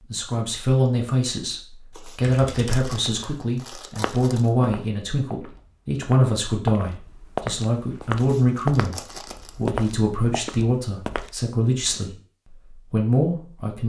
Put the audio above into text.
The scribes fell on their faces, gathered up their papyruses quickly, and bore them away in a twinkle. Each one of us could die, just like an ordinary criminal, were he to approach the altar sacrilegiously. When more, I